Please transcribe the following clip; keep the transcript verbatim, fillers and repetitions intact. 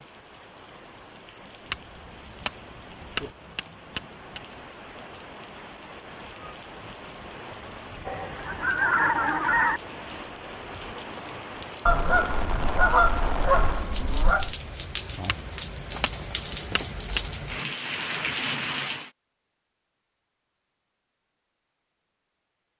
(no speech)